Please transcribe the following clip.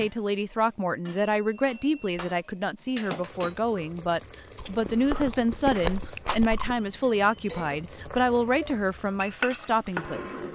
to Lady Throckmorton that I regret deeply that I could not see her before going, but the news has been sudden, and my time is fully occupied, but I will write to her from my first stopping place.